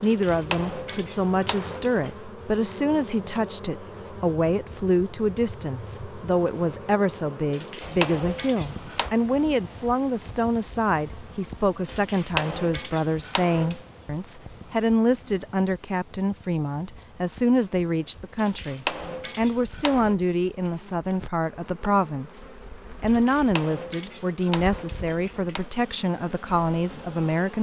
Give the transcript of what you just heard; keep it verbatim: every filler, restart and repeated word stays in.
Neither of them could so much as stir it, but as soon as he touched it, away it flew to a distance, though it was ever so big, big as a hill. And when he had flung the stone aside, he spoke a second time to his brothers, saying, had enlisted under Captain Fremont as soon as they reached the country, and were still on duty in the southern part of the province, and the non-enlisted were deemed necessary for the protection of the colonies of American